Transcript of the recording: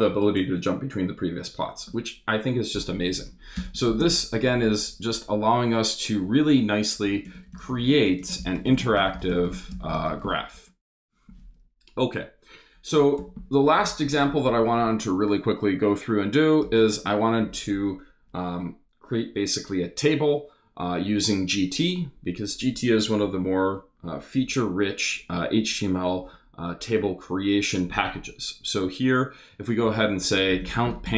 the ability to jump between the previous plots, which I think is just amazing. So this, again, is just allowing us to really nicely create an interactive graph. Okay, so the last example that I wanted to really quickly go through and do is I wanted to create basically a table using GT, because GT is one of the more feature-rich HTML table creation packages. So here, if we go ahead and say count pane